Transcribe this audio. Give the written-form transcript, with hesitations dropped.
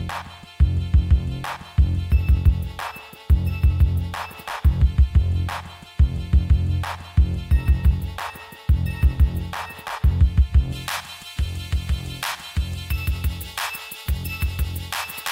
(no speech)